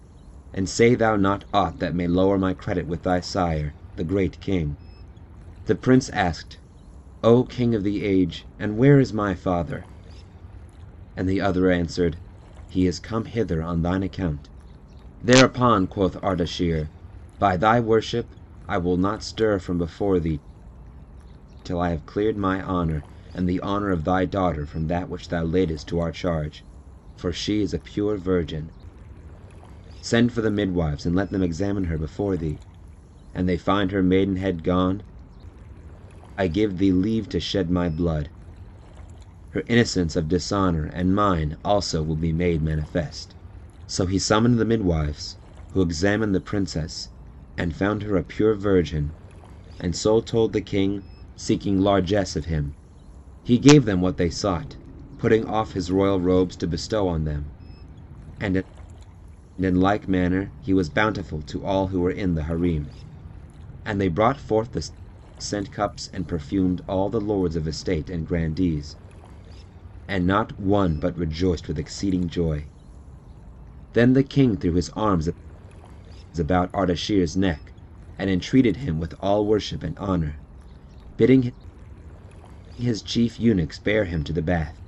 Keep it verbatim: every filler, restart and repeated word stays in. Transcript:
And say thou not aught that may lower my credit with thy sire, the great King." The Prince asked, "O King of the age, and where is my father?" And the other answered, "He is come hither on thine account." Thereupon quoth Ardashir, "By thy worship, I will not stir from before thee till I have cleared my honour and the honour of thy daughter from that which thou laidest to our charge, for she is a pure virgin. Send for the midwives and let them examine her before thee, and they find her maidenhead gone, I give thee leave to shed my blood. Her innocence of dishonour and mine also will be made manifest." So he summoned the midwives, who examined the Princess and found her a pure virgin, and so told the King, seeking largesse of him. He gave them what they sought, putting off his royal robes to bestow on them, and in like manner he was bountiful to all who were in the harem. And they brought forth the scent cups and perfumed all the lords of estate and grandees, and not one but rejoiced with exceeding joy. Then the King threw his arms about Ardashir's neck and entreated him with all worship and honour, bidding his chief eunuchs bear him to the bath.